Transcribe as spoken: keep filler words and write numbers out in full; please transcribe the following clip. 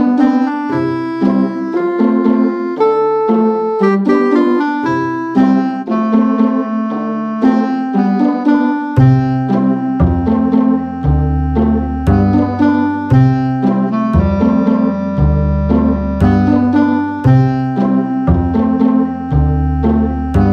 (no speech)